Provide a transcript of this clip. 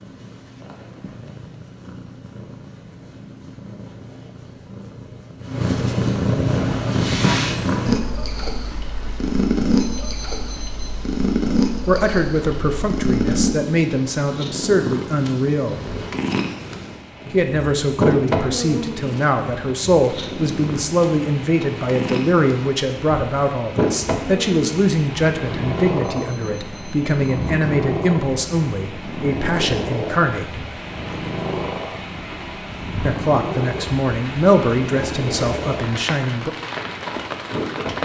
were uttered with a perfunctoriness that made them sound absurdly unreal. He had never so clearly perceived till now that her soul was being slowly invaded by a delirium which had brought about all this, that she was losing judgment and dignity under it, becoming an animated impulse only, a passion incarnate. At 10 o'clock the next morning, Melbury dressed himself up in shining